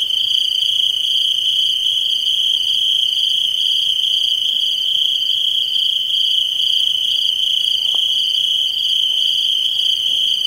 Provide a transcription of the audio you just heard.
(no speech)